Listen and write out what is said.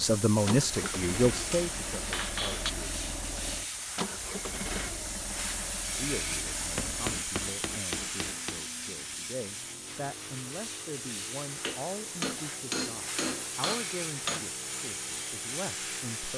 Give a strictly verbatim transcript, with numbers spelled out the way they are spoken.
of the monistic view, you'll stay because we are common people and spiritual skills today that unless there be one all-inclusive God, our guarantee of security is less in